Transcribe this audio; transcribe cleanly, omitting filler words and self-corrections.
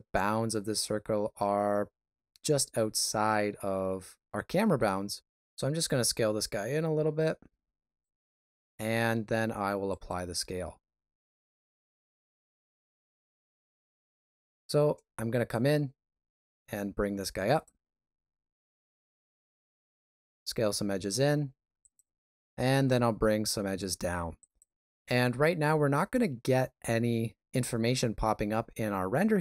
bounds of this circle are just outside of our camera bounds. So I'm just going to scale this guy in a little bit, and then I will apply the scale. So I'm going to come in and bring this guy up, scale some edges in, and then I'll bring some edges down. And right now we're not going to get any information popping up in our render